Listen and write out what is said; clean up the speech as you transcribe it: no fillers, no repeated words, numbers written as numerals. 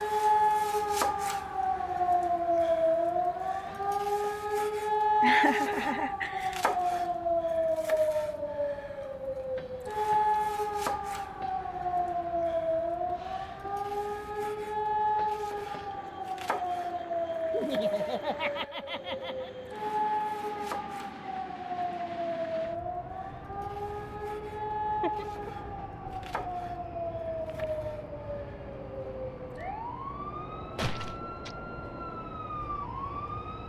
(no speech)